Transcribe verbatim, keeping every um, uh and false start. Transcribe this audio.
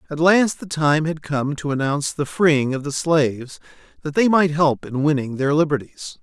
At last the time had come to announce the freeing of the slaves, that they might help in winning their liberties.